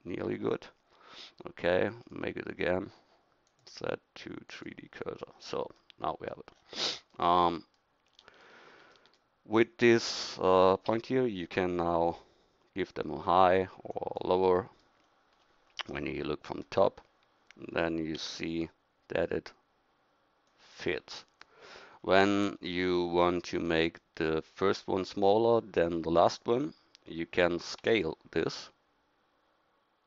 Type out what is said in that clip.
nearly good. Okay, make it again. Set to 3D cursor. So now we have it. With this point here, you can now give them a high or lower. When you look from top, then you see that it fits. When you want to make the first one smaller than the last one, you can scale this.